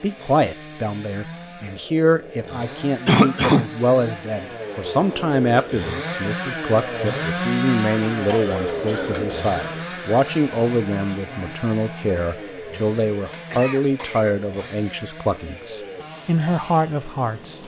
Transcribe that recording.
be quiet down there and hear if I can't do it as well as Daddy. For some time after this, Mrs. Cluck kept the 3 remaining little ones close to her side, watching over them with maternal care till they were heartily tired of her anxious cluckings. In her heart of hearts,